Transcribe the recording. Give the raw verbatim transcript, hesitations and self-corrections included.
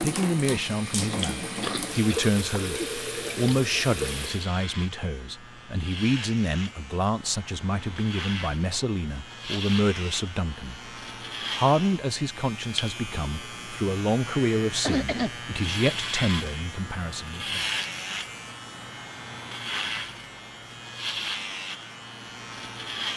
Taking the meerschaum from his mouth, he returns her look, almost shuddering as his eyes meet hers, and he reads in them a glance such as might have been given by Messalina or the murderess of Duncan. Hardened as his conscience has become through a long career of sin, it is yet tender in comparison with her.